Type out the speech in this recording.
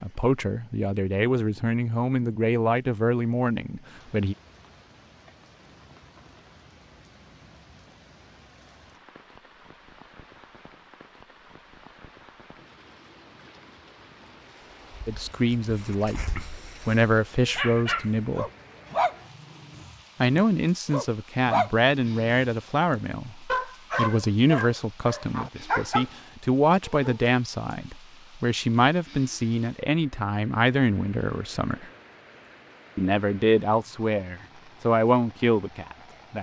A poacher the other day was returning home in the gray light of early morning when he... It screams of delight whenever a fish rose to nibble. I know an instance of a cat bred and reared at a flour mill. It was a universal custom with this pussy to watch by the dam side, where she might have been seen at any time, either in winter or summer. Never did, I'll swear, so I won't kill the cat.